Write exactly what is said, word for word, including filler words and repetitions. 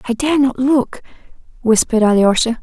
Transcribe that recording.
"I dare not look," whispered Alyosha.